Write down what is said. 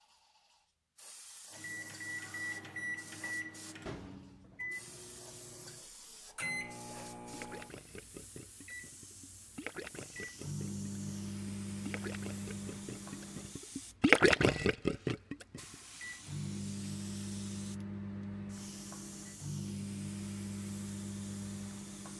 (no speech)